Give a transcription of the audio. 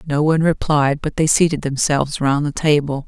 No one replied, but they seated themselves round the table.